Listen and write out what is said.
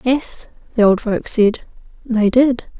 Yes, the old folks said, they did.